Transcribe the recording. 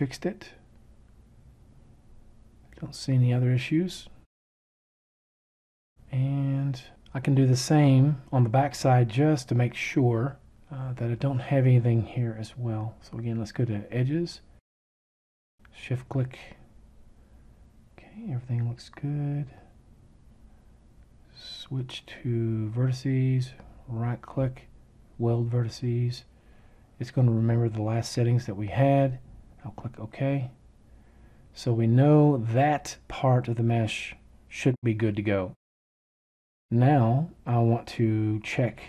fixed it. I don't see any other issues. And I can do the same on the back side just to make sure that I don't have anything here as well. So again, let's go to Edges, Shift click. Okay, everything looks good. Switch to Vertices, right click, Weld Vertices. It's going to remember the last settings that we had. I'll click OK. So we know that part of the mesh should be good to go. Now I want to check